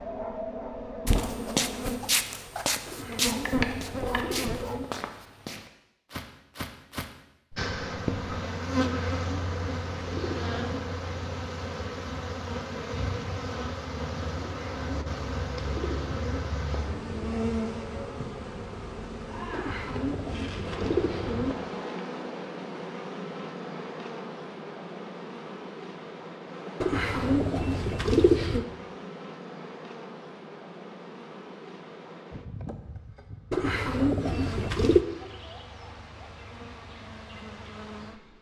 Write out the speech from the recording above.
(no speech)